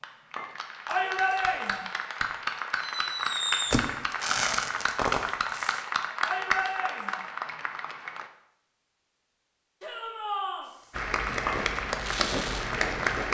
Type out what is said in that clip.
Are you ready? Are you ready? Kill 'em all!